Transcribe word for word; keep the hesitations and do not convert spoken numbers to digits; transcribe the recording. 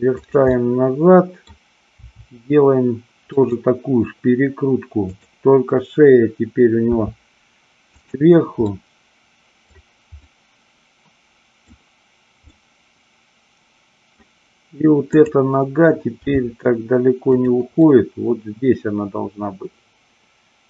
Вертаем назад. Делаем тоже такую же перекрутку. Только шея теперь у него сверху. И вот эта нога теперь так далеко не уходит. Вот здесь она должна быть.